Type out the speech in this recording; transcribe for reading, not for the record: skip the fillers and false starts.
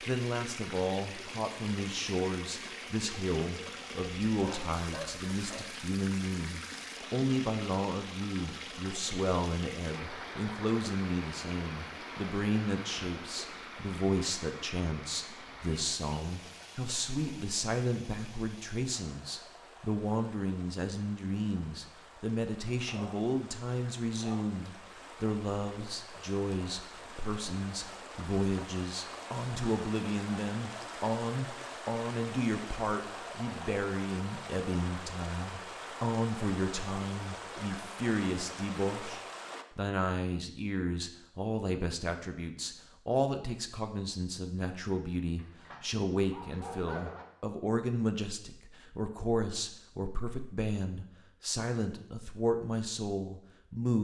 Then last of all, hot from these shores, this hill of Yuletide to the mystic human moon, only by law of you, your swell and ebb, enclosing me the same, the brain that shapes, the voice that chants this song. How sweet the silent backward tracings, the wanderings as in dreams, the meditation of old times resumed, their loves, joys, persons, voyages, on to oblivion then, on, and do your part, ye burying, ebbing tide. On for your time, ye furious debauch. Thine eyes, ears, all thy best attributes, all that takes cognizance of natural beauty, shall wake and fill, of organ majestic, or chorus, or perfect band, silent athwart my soul, move